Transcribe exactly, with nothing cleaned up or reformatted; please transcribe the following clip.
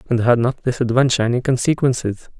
and had not disadvantaged any consequences.